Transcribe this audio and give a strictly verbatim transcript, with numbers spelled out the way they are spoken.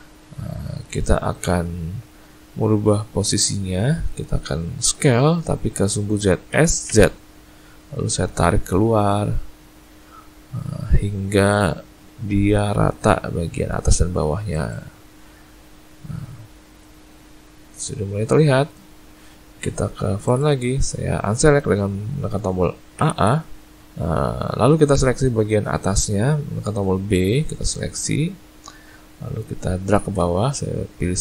kita akan merubah posisinya. Kita akan scale tapi ke sumbu Z S Z, lalu saya tarik keluar hingga dia rata bagian atas dan bawahnya. Nah, sudah mulai terlihat. Kita ke front lagi, saya unselect dengan menekan tombol A A. Nah, lalu kita seleksi bagian atasnya, menekan tombol B, kita seleksi, lalu kita drag ke bawah, saya pilih